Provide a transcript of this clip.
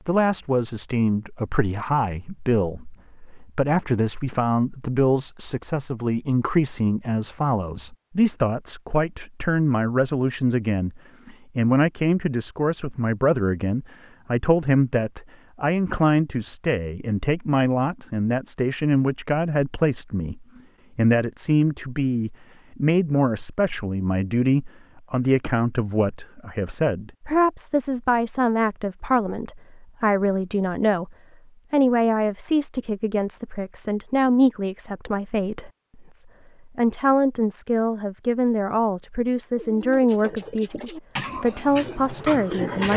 The last was esteemed a pretty high bill, but after this we found the bills successively increasing as follows. These thoughts quite turned my resolutions again, and when I came to discourse with my brother again, I told him that I inclined to stay and take my lot in that station in which God had placed me, and that it seemed to be made more especially my duty on the account of what I have said. Perhaps this is by some act of Parliament. I really do not know. Anyway, I have ceased to kick against the pricks, and now meekly accept my fate. And talent and skill have given their all to produce this enduring work of beauty that tells posterity of the